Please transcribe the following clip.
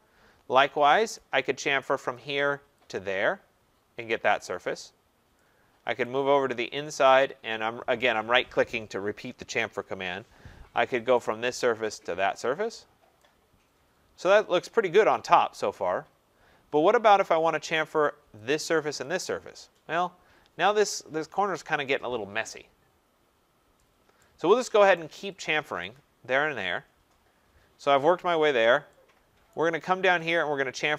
Likewise, I could chamfer from here to there and get that surface. I could move over to the inside, and I'm right-clicking to repeat the chamfer command. I could go from this surface to that surface. So that looks pretty good on top so far. But what about if I want to chamfer this surface and this surface? Well, now this corner is kind of getting a little messy. So we'll just go ahead and keep chamfering there and there. So I've worked my way there. We're going to come down here and we're going to chamfer